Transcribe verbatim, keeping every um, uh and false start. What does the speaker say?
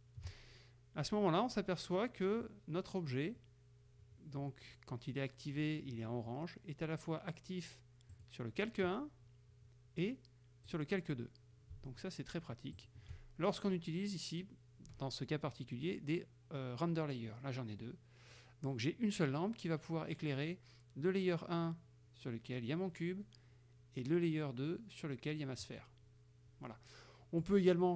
À ce moment-là, on s'aperçoit que notre objet, donc quand il est activé, il est en orange, est à la fois actif sur le calque un et sur le calque deux. Donc ça, c'est très pratique. Lorsqu'on utilise ici, dans ce cas particulier, des euh, render layers. Là, j'en ai deux. Donc j'ai une seule lampe qui va pouvoir éclairer le layer un sur lequel il y a mon cube et le layer deux sur lequel il y a ma sphère. Voilà. On peut également